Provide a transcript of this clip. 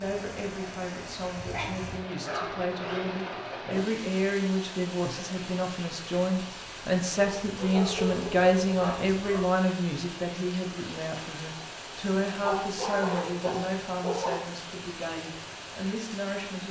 Over every favourite song that had been used to play together, every air in which their voices had been oftenest joined, and sat at the instrument gazing on every line of music that he had written out for them, till her heart was so heavy that no farther sadness could be gained, and this nourishment